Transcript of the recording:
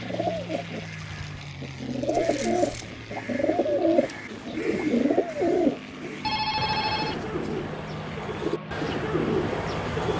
(no speech)